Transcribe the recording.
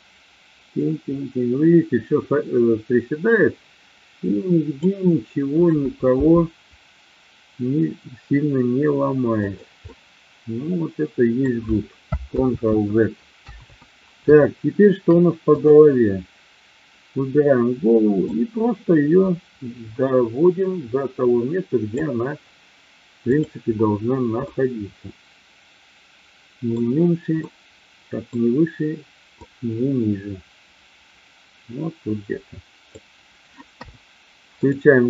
Видите, все приседает. И нигде ничего, никого сильно не ломает. Ну вот это и есть good. Ctrl-Z. Так, теперь что у нас по голове? Выбираем голову и просто ее доводим до того места, где она в принципе должна находиться. Не меньше, как не выше, не ниже. Вот тут где-то. Включаем